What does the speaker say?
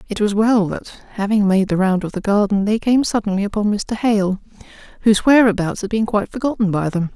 It was well that, having made the round of the garden, they came suddenly upon Mr. Hale, whose whereabouts had been quite forgotten by them.